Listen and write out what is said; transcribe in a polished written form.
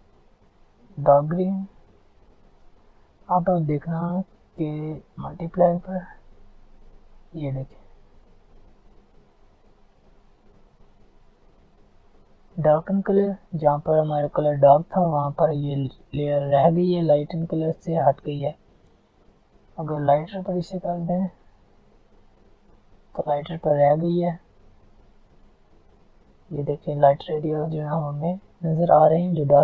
Dark green. आप देखना कि मल्टीप्लाई पर ये देखें डार्कन कलर, जहाँ पर हमारा कलर डार्क था वहाँ पर ये लेयर रह गई है, लाइटन कलर से हट गई है। अगर लाइटर पर इसे कर दें तो लाइटर पर रह गई है। ये देखें लाइटर एरिया जो है हमें नज़र आ रहे हैं जो डार्क